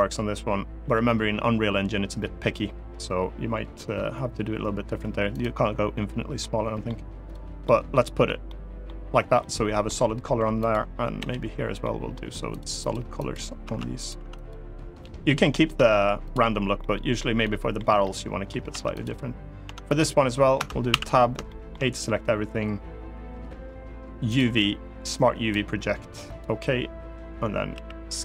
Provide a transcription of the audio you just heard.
marks on this one, but remember in Unreal Engine it's a bit picky, so you might have to do it a little bit different there. You can't go infinitely small, I don't think. But let's put it like that, so we have a solid color on there, and maybe here as well we'll do so it's solid colors on these. You can keep the random look, but usually maybe for the barrels you want to keep it slightly different. For this one as well, we'll do tab A to select everything, UV, smart UV project, okay, and then